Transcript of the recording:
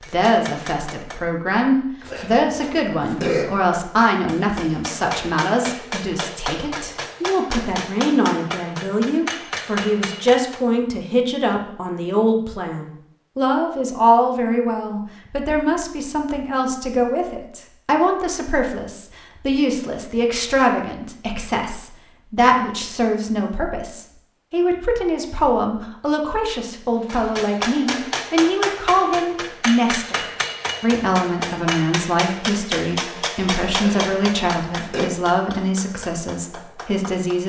There's a festive programme. There's a good one, or else I know nothing of such matters. Deuce take it. You won't put that rein on again, will you? For he was just going to hitch it up on the old plan. Love is all very well, but there must be something else to go with it. I want the superfluous, the useless, the extravagant, excess, that which serves no purpose. He would put in his poem a loquacious old fellow like me, and he would call him Nestor. Every element of a man's life history, impressions of early childhood, his love and his successes, his diseases